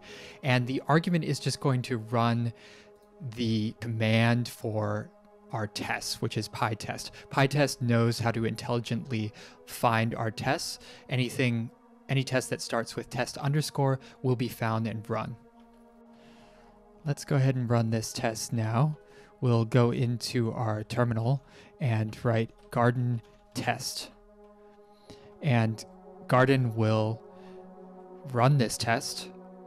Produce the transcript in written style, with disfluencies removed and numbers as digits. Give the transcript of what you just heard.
And the argument is just going to run the command for our tests, which is PyTest. PyTest knows how to intelligently find our tests. Any test that starts with test underscore will be found and run. Let's go ahead and run this test now. We'll go into our terminal and write garden test. And Garden will run this test.